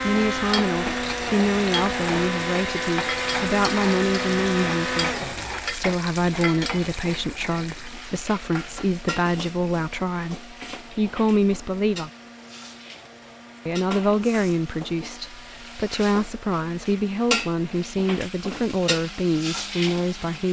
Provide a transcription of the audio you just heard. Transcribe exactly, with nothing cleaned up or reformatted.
Many a time and oft, in knowing Alpha, you have rated me about my monies and means. Still have I borne it with a patient shrug. The sufferance is the badge of all our tribe. You call me misbeliever. Another vulgarian produced. But to our surprise we beheld one who seemed of a different order of beings from those by whom